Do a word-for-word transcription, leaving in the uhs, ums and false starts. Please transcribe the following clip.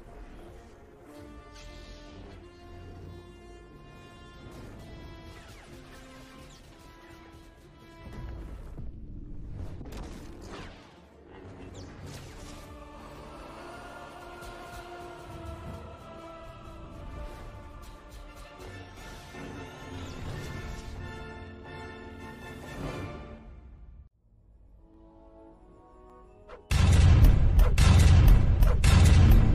(no speech)